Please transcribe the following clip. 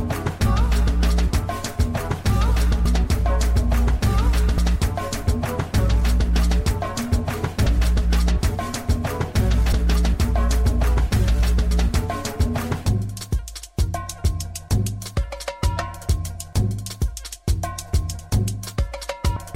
(no speech)